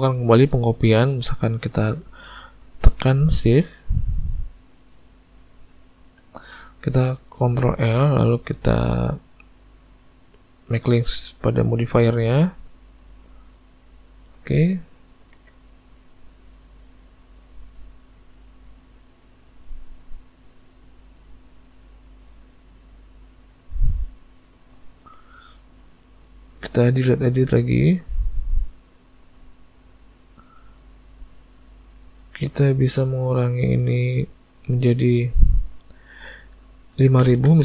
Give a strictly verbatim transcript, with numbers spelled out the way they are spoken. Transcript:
akan kembali pengkopian, misalkan kita tekan shift, kita kontrol L, lalu kita make links pada modifiernya. Oke, okay. Kita delete edit lagi. Kita bisa mengurangi ini menjadi lima ribu